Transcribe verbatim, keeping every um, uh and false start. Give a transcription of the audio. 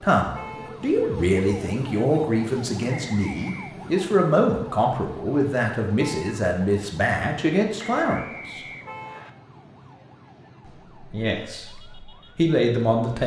Huh, do you really think your grievance against me is for a moment comparable with that of Missus and Miss Batch against Clarence? Yes. He laid them on the table.